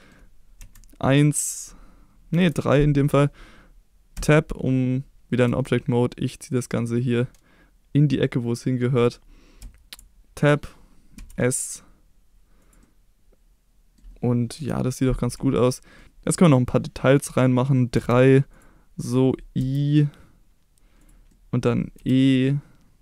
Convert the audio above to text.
3 in dem Fall. Tab, um wieder in Object Mode. Ich ziehe das Ganze hier in die Ecke, wo es hingehört. Tab, S. Und ja, das sieht doch ganz gut aus. Jetzt können wir noch ein paar Details reinmachen. 3, so I und dann E